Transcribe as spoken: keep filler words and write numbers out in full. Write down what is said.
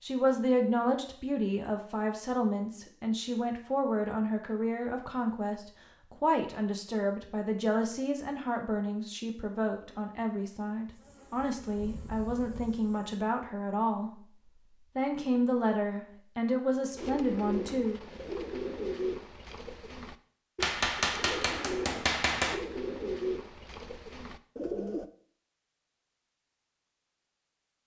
She was the acknowledged beauty of five settlements, and she went forward on her career of conquest quite undisturbed by the jealousies and heartburnings she provoked on every side. Honestly, I wasn't thinking much about her at all. Then came the letter, and it was a splendid one, too.